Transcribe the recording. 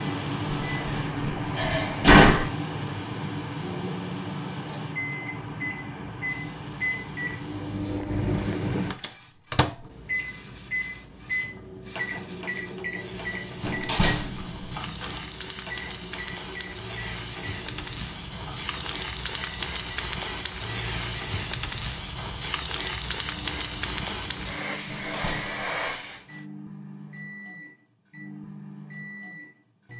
(no speech)